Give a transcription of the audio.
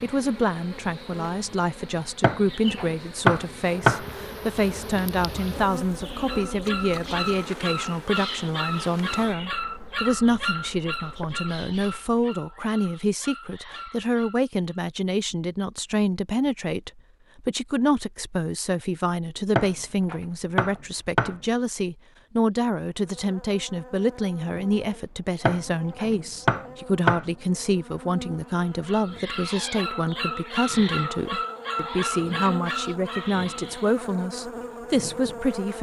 It was a bland, tranquilized, life-adjusted, group-integrated sort of face. The face turned out in thousands of copies every year by the educational production lines on Terra. There was nothing she did not want to know, no fold or cranny of his secret that her awakened imagination did not strain to penetrate. But she could not expose Sophie Viner to the base fingerings of a retrospective jealousy, nor Darrow to the temptation of belittling her in the effort to better his own case. She could hardly conceive of wanting the kind of love that was a state one could be cozened into. It could be seen how much she recognized its woefulness. This was pretty